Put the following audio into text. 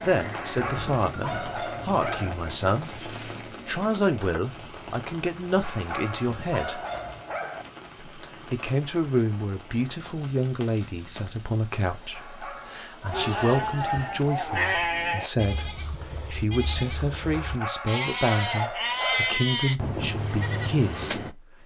Then said the father, "Hark you, my son, try as I will, I can get nothing into your head." He came to a room where a beautiful young lady sat upon a couch, and she welcomed him joyfully and said, if he would set her free from the spell that bound her, the kingdom should be his.